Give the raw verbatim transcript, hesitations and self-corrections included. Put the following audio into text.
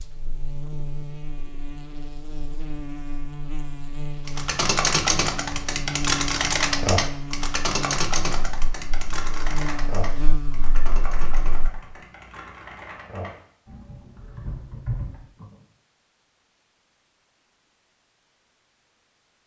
(no speech)